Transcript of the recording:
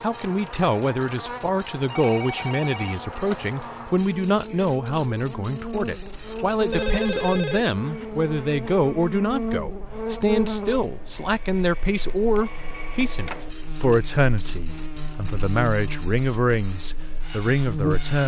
How can we tell whether it is far to the goal which humanity is approaching when we do not know how men are going toward it? While it depends on them whether they go or do not go, stand still, slacken their pace, or hasten it. For eternity, and for the marriage ring of rings, the ring of the return